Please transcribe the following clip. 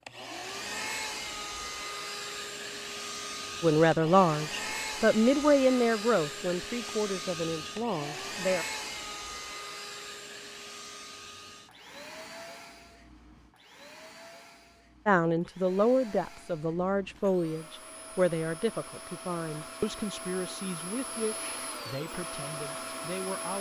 when rather large, but midway in their growth, when 3/4 of an inch long, they down into the lower depths of the large foliage, where they are difficult to find. Those conspiracies with which they pretended they were